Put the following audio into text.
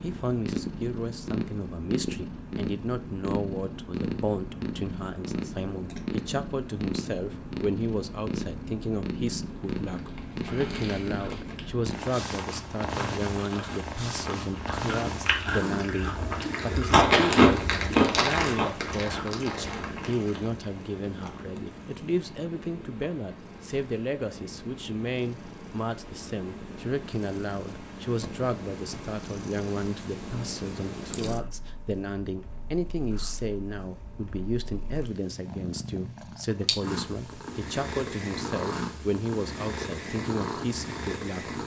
He found Mrs. Gilroy something of a mystery, and did not know what was the bond between her and Sir Simon. He chuckled to himself when he was outside, thinking of his good luck. She read King aloud. She was struck by the start of young ones, the pencils and perhaps the landing. But Mrs. Gilroy was planning a course for which he would not have given her credit. "It leaves everything to Bernard, save the legacies, which remain much the same." She read King aloud. She was struck by the startled young man to the parcels and towards the landing. "Anything you say now would be used in evidence against you," said the policeman. He chuckled to himself when he was outside, thinking of his good luck.